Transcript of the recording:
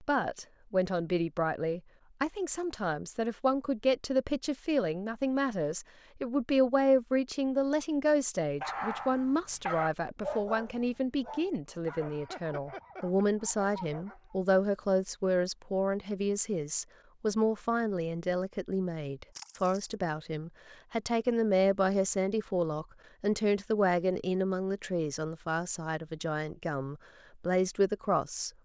But, went on Biddy brightly, I think sometimes that if one could get to the pitch of feeling nothing matters, it would be a way of reaching the letting go stage, which one must arrive at before one can even begin to live in the eternal. The woman beside him, although her clothes were as poor and heavy as his, was more finely and delicately made. Forest about him had taken the mare by her sandy forelock and turned the wagon in among the trees on the far side of a giant gum, blazed with a cross,